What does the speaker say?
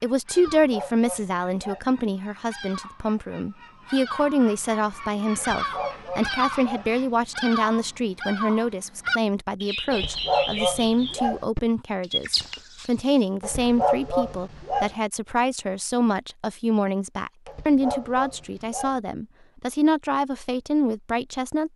It was too dirty for Mrs. Allen to accompany her husband to the pump room. He accordingly set off by himself, and Catherine had barely watched him down the street when her notice was claimed by the approach of the same 2 open carriages, containing the same 3 people that had surprised her so much a few mornings back. Turned into Broad Street, I saw them. Does he not drive a phaeton with bright chestnuts?